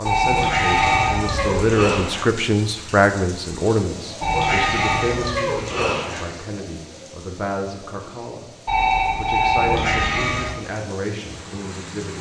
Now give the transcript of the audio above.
On the center page, amidst the litter of inscriptions, fragments, and ornaments, there stood the famous reconstruction by Kennedy of the Baths of Karkala, which excited such interest and admiration in his exhibiting